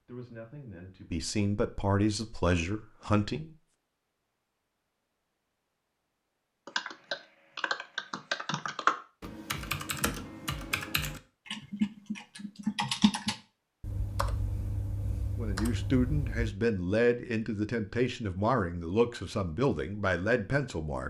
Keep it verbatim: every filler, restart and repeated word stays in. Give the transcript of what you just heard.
There was nothing then to be seen but parties of pleasure, hunting. When a new student has been led into the temptation of marring the looks of some building by lead pencil marks,